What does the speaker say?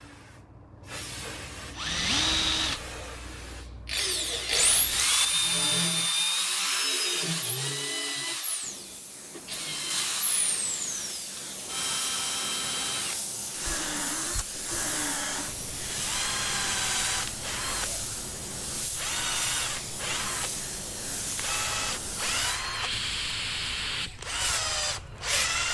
(no speech)